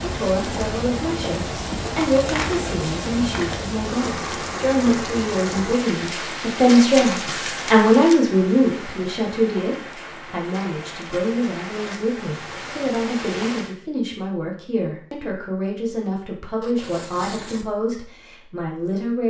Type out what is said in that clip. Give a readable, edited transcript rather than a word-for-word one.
For several occasions, and worked as the singers and shoots of my God during my 3 years in Brittany with Ben Strand. And when I was removed to the Chateau d'If, I managed to bring the Ravelins with me so that I had been able to finish my work here. Are courageous enough to publish what I have composed, my literary